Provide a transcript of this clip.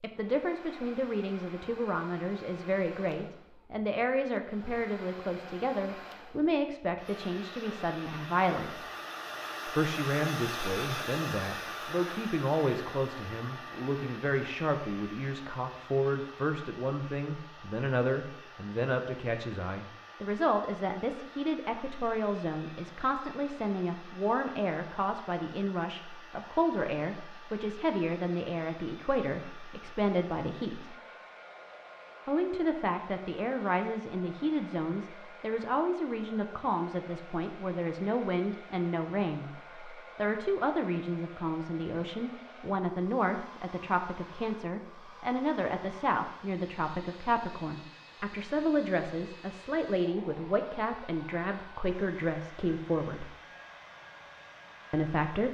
If the difference between the readings of the two barometers is very great, and the areas are comparatively close together, we may expect the change to be sudden and violent. First she ran this way, then that, though keeping always close to him, looking very sharply with ears cocked forward, first at one thing, then another, and then up to catch his eye. The result is that this heated equatorial zone is constantly sending up warm air caused by the inrush of colder air, which is heavier than the air at the equator, expanded by the heat. Owing to the fact that the air rises in the heated zones, there is always a region of calms at this point where there is no wind and no rain. There are two other regions of calms in the ocean, one at the north, at the Tropic of Cancer, and another at the south, near the Tropic of Capricorn. After several addresses, a slight lady with white cap and drab Quaker dress came forward. Benefactor